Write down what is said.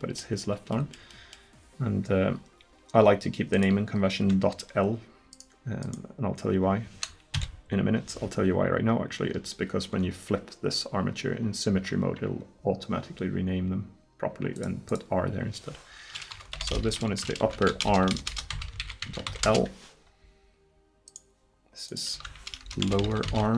but it's his left arm. And I like to keep the naming convention .l, and I'll tell you why in a minute. I'll tell you why right now, actually. It's because when you flip this armature in symmetry mode, he'll automatically rename them properly and put R there instead. So this one is the upper arm .l. This is lower arm